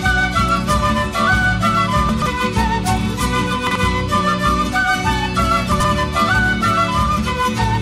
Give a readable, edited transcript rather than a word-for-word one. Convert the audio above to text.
(no speech)